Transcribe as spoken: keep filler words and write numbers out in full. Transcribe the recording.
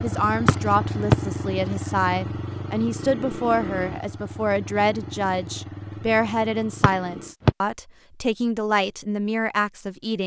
His arms dropped listlessly at his side, and he stood before her as before a dread judge, bareheaded and silent, taking delight in the mere acts of eating